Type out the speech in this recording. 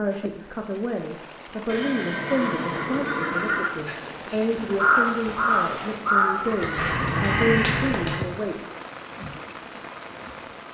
parachute was cut away, a balloon ascended despite the velocity, owing to the ascending power of Neptune dome, and being free to await.